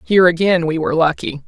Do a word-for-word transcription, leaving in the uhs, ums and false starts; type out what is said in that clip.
Here again we were lucky.